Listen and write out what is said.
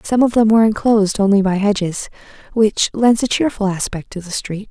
Some of them were enclosed only by hedges, which lends a cheerful aspect to the street.